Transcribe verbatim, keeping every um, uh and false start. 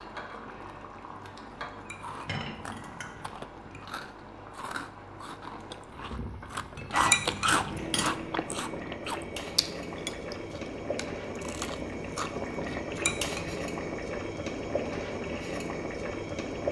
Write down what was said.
(no speech)